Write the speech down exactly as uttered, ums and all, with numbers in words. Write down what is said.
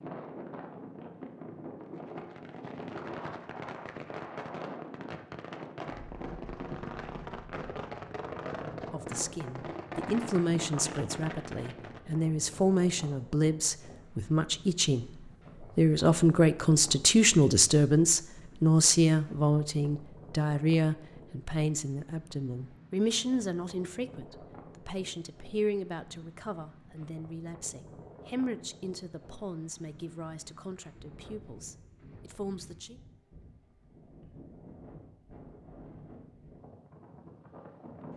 of the skin. The inflammation spreads rapidly, and there is formation of blebs with much itching. There is often great constitutional disturbance, nausea, vomiting, diarrhea, and pains in the abdomen. Remissions are not infrequent, the patient appearing about to recover and then relapsing. Hemorrhage into the pons may give rise to contracted pupils. It forms the cheek.